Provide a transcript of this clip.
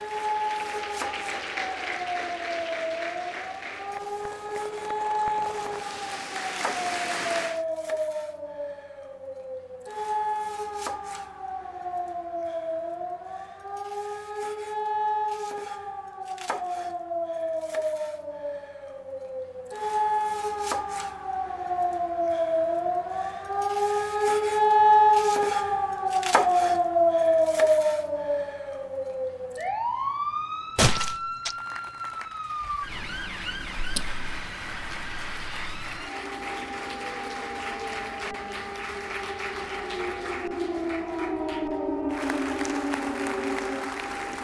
(no speech)